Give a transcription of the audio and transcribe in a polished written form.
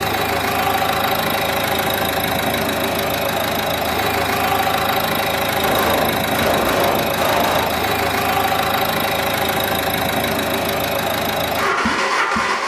(no speech)